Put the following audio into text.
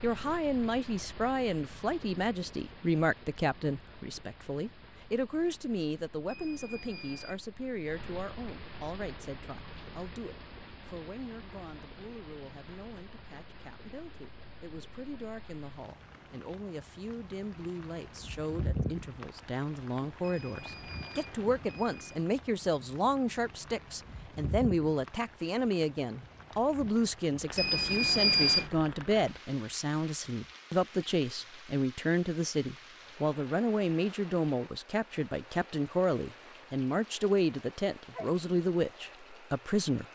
"Your high and mighty, spry and flighty Majesty," remarked the captain, respectfully, "it occurs to me that the weapons of the Pinkies are superior to our own." "All right," said Trot; "I'll do it. For when you're gone the Boolooroo'll have no one to patch Cap'n Bill to." It was pretty dark in the hall, and only a few dim blue lights showed at intervals down the long corridors. "Get to work at once and make yourselves long, sharp sticks, and then we will attack the enemy again." All the Blueskins except a few sentries had gone to bed and were sound asleep. They gave up the chase and returned to the city, while the runaway Majordomo was captured by Captain Corelli and marched away to the tent of Rosalie the Witch, a prisoner